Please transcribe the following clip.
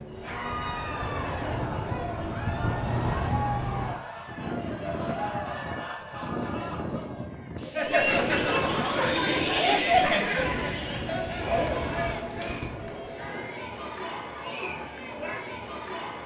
(no speech)